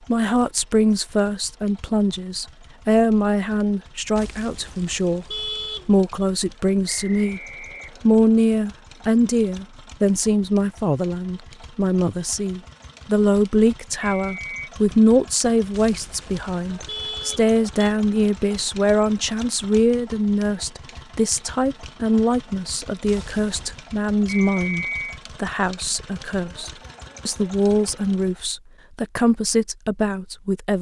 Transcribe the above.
My heart springs first and plunges, ere my hand strike out from shore. More close it brings to me, more near and dear than seems my fatherland, my mother sea. The low bleak tower, with naught save wastes behind, stares down the abyss whereon chance reared and nursed this type and likeness of the accursed man's mind, the house accursed. As the walls and roofs that compass it about with ever